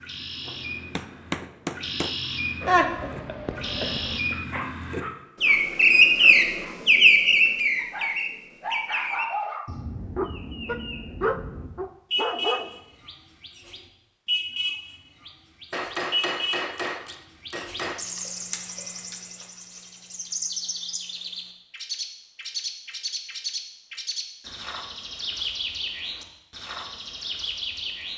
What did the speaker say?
(no speech)